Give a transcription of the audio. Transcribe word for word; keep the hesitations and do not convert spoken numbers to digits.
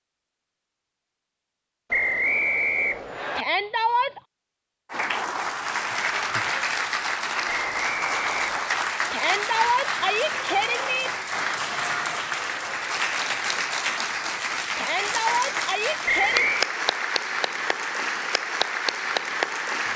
ten dollars. ten dollars? Are you kidding me? ten dollars? Are you kidding me?